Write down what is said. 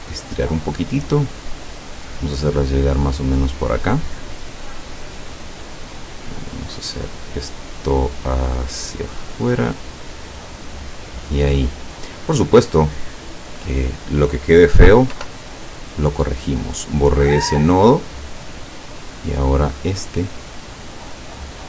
estirar un poquitito. Vamos a hacerlas llegar más o menos por acá. Vamos a hacer esto hacia afuera y ahí. Por supuesto, lo que quede feo lo corregimos. Borré ese nodo y ahora este